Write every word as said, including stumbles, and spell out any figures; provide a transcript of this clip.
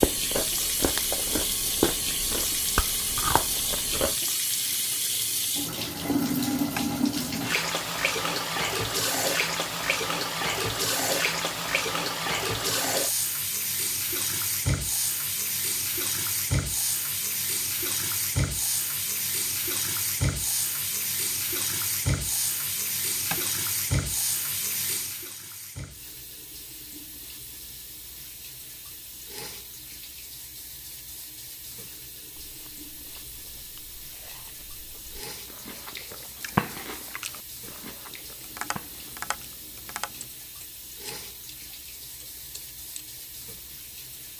(no speech)